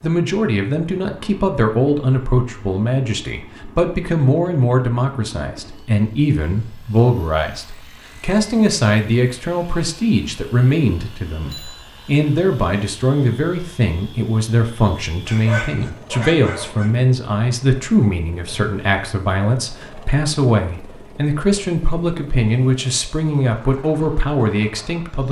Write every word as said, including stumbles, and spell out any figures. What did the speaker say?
The majority of them do not keep up their old unapproachable majesty, but become more and more democratized, and even vulgarized, casting aside the external prestige that remained to them, and thereby destroying the very thing it was their function to maintain. Which veils from men's eyes the true meaning of certain acts of violence pass away, and the Christian public opinion which is springing up would overpower the extinct public